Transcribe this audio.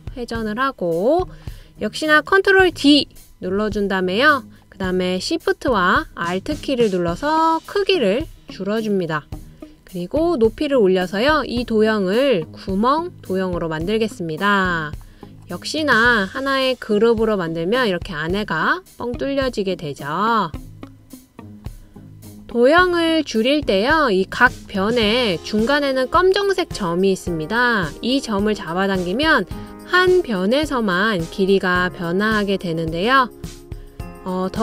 회전을 하고 역시나 컨트롤 D 눌러준 다음에요. 그 다음에 Shift와 Alt 키를 눌러서 크기를 줄여줍니다. 그리고 높이를 올려서요. 이 도형을 구멍 도형으로 만들겠습니다. 역시나 하나의 그룹으로 만들면 이렇게 안에가 뻥 뚫려지게 되죠. 도형을 줄일 때요. 이 각 변의 중간에는 검정색 점이 있습니다. 이 점을 잡아당기면 한 변에서만 길이가 변화하게 되는데요. 더